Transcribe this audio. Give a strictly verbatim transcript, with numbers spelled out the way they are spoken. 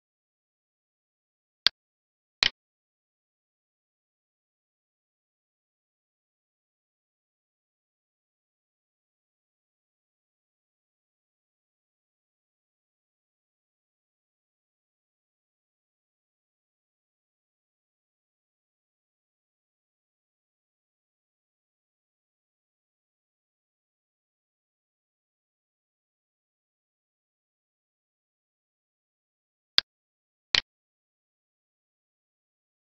(no speech)